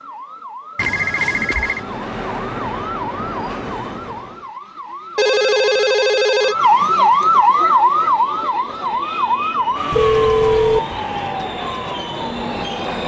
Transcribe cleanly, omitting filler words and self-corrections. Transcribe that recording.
(no speech)